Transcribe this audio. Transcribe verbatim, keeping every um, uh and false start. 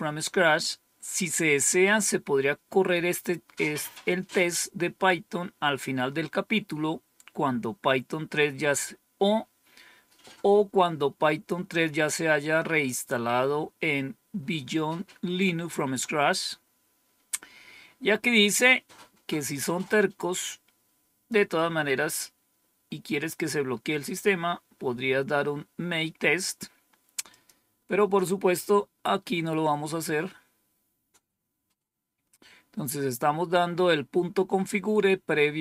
from scratch, si se desea, se podría correr este, este el test de Python al final del capítulo, cuando Python tres ya se, o, o cuando Python tres ya se haya reinstalado en Beyond Linux from scratch. Y aquí dice que si son tercos, de todas maneras, y quieres que se bloquee el sistema, podrías dar un make test. Pero por supuesto, aquí no lo vamos a hacer. Entonces estamos dando el punto configure previo